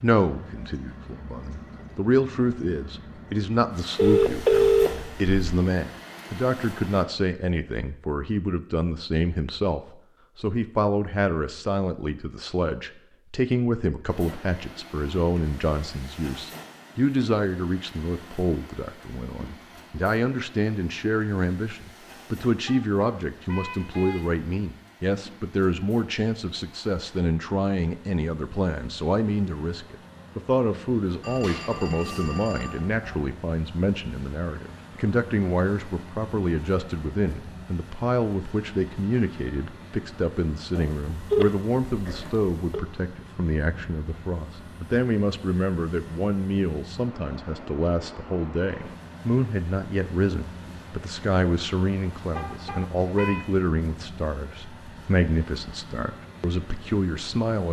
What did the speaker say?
No, continued Plumb, the real truth is, it is not the sloop you found, it is the man. The doctor could not say anything, for he would have done the same himself, so he followed Hatteras silently to the sledge, taking with him a couple of hatchets for his own and Johnson's use. You desire to reach the North Pole, the doctor went on, and I understand and share your ambition. But to achieve your object, you must employ the right means. Yes, but there is more chance of success than in trying any other plan, so I mean to risk it. The thought of food is always uppermost in the mind and naturally finds mention in the narrative. Conducting wires were properly adjusted within, and the pile with which they communicated fixed up in the sitting room, where the warmth of the stove would protect it from the action of the frost. But then we must remember that one meal sometimes has to last the whole day. The moon had not yet risen, but the sky was serene and cloudless, and already glittering with stars. Magnificent stars. There was a peculiar smile